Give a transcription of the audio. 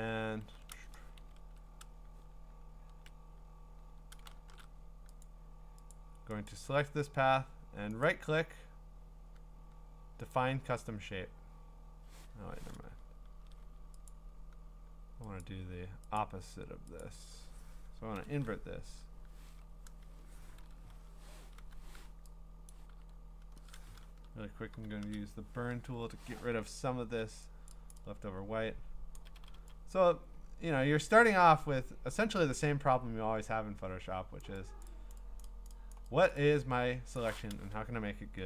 And going to select this path and right click, define custom shape. Oh wait, never mind. I want to do the opposite of this. So I want to invert this. Really quick, I'm going to use the burn tool to get rid of some of this leftover white. So, you know, you're starting off with essentially the same problem you always have in Photoshop, which is, what is my selection and how can I make it good?